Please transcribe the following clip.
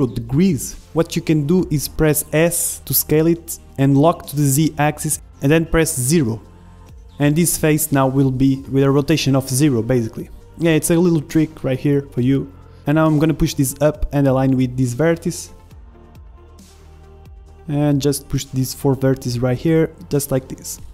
degrees. What you can do is press S to scale it and lock to the Z axis and then press 0. And this face now will be with a rotation of 0 basically. Yeah, it's a little trick right here for you. And now I'm gonna push this up and align with this vertex. And just push these 4 vertices right here, just like this.